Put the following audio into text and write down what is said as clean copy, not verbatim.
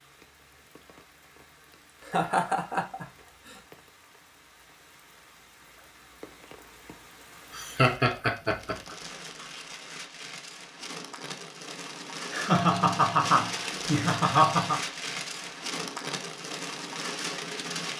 (no speech)